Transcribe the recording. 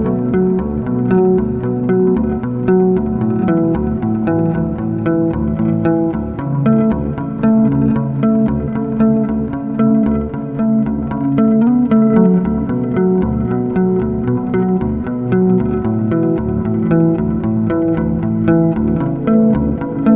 (no speech)